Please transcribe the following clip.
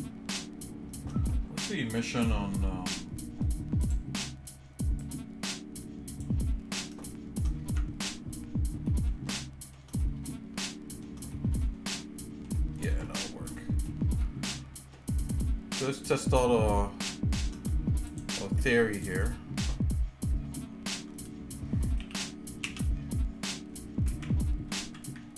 What's the emission on yeah, that'll work. So let's test out a theory here.